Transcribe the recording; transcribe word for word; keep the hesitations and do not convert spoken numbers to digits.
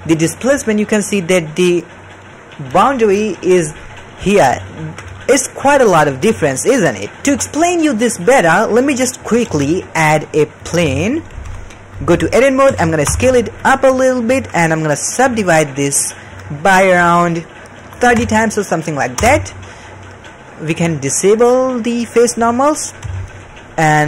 the displacement, you can see that the boundary is here. It's quite a lot of difference, isn't it? To explain you this better, let me just quickly add a plane. Go to edit mode, I'm gonna scale it up a little bit, and I'm gonna subdivide this by around thirty times or something like that. We can disable the face normals, and